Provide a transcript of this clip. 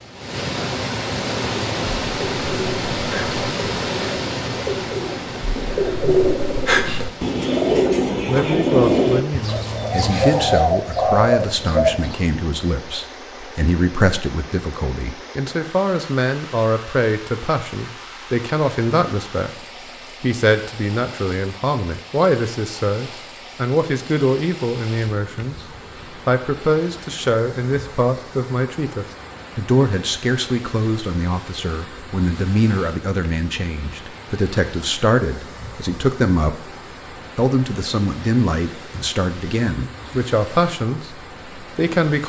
Let me know. As he did so, a cry of astonishment came to his lips, and he repressed it with difficulty. Insofar as men are a prey to passion, they cannot in that respect be said to be naturally in harmony. Why this is so, and what is good or evil in the emotions, I propose to show in this part of my treatise. The door had scarcely closed on the officer when the demeanor of the other man changed. The detective started as he took them up, held them to the somewhat dim light, and started again. Which are passions, they can be